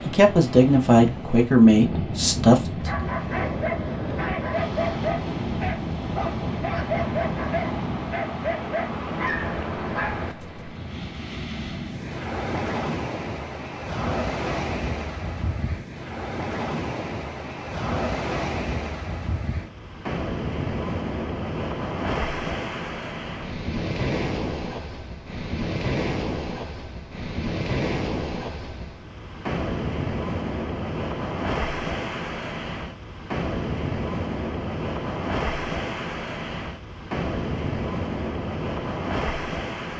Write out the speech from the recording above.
He kept his dignified Quaker-made, stuffed